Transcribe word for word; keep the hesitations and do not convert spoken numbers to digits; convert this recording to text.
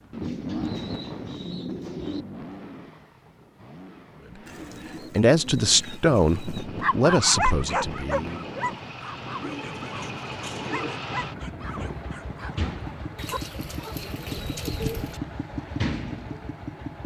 And as to the stone, let us suppose it to be...